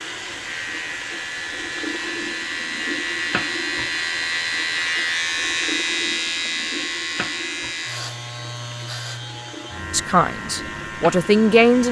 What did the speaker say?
Kind. What a thing gains